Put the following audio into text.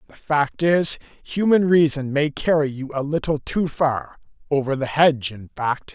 The fact is, human reason may carry you a little too far, over the hedge, in fact.